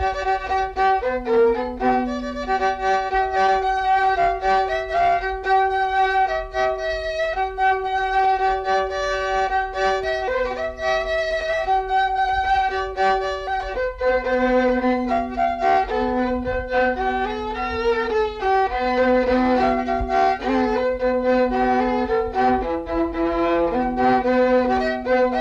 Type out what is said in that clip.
(no speech)